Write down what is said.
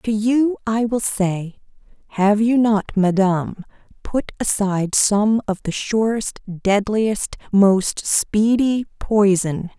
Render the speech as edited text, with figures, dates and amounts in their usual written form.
To you I will say, have you not, madame, put aside some of the surest, deadliest, most speedy poison